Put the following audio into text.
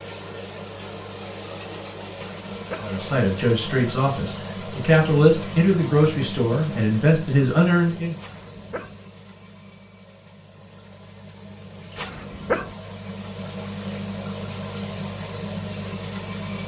Out of sight of Joe Straight's office, the capitalist entered the grocery store and invested his unearned income.